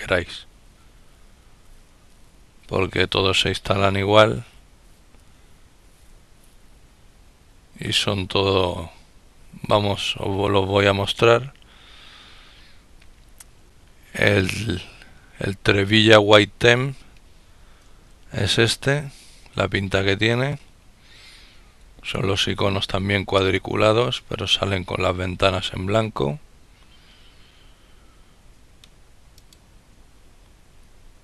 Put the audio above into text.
queráis, porque todos se instalan igual y son todo, vamos, os lo voy a mostrar. El Trevilla White Theme es este, la pinta que tiene. Son los iconos también cuadriculados, pero salen con las ventanas en blanco.